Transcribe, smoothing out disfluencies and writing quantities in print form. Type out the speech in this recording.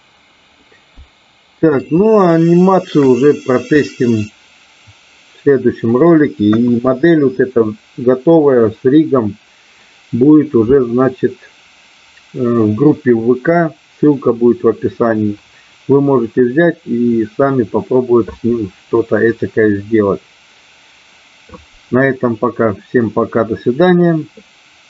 Так, ну а анимацию уже протестим в следующем ролике. И модель вот эта готовая с ригом будет уже, значит, в группе ВК. Ссылка будет в описании. Вы можете взять и сами попробовать с ним что-то этакое сделать. На этом пока. Всем пока, до свидания.